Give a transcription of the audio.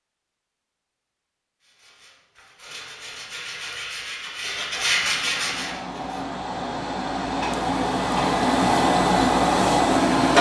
(no speech)